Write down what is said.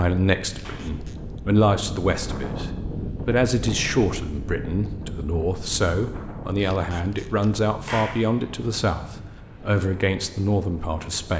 island next to Britain, and lies to the west of it. But as it is shorter than Britain to the north, so, on the other hand, it runs out far beyond it to the south, over against the northern part of Spain.